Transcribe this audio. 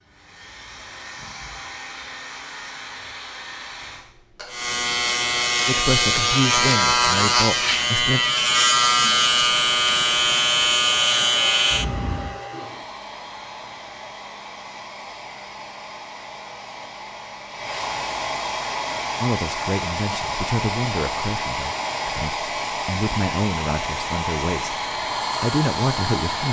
It was a confused win, and I bought a sprint. All of those great inventions which are the wonder of Christendom, and with my own Roger's slender waist, I do not want to hurt your feelings.